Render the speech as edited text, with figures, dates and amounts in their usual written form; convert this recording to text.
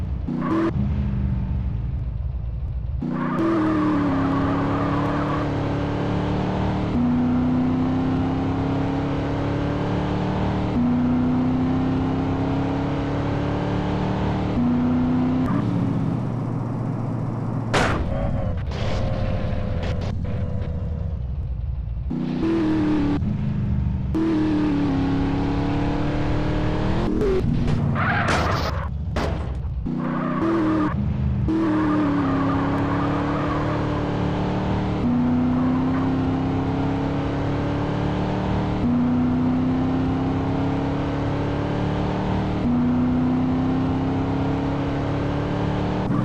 (no speech)